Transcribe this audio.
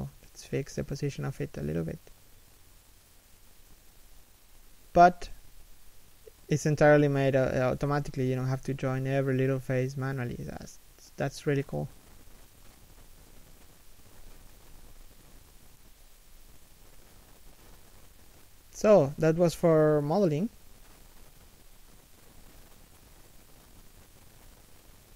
let's fix the position of it a little bit. But it's entirely made automatically. You don't have to join every little face manually. That's really cool. So that was for modeling.